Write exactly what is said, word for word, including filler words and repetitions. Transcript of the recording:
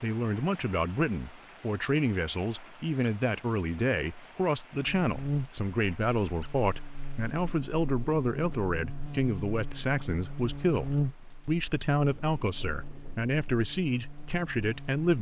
They learned much about Britain, for trading vessels, even at that early day, crossed the Channel. Some great battles were fought, and Alfred's elder brother Ethelred, king of the West Saxons, was killed, reached the town of Alcocer, and after a siege captured it and lived